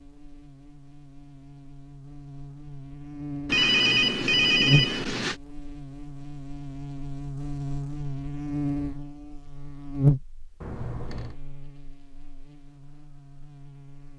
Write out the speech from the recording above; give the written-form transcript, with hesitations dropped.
(no speech)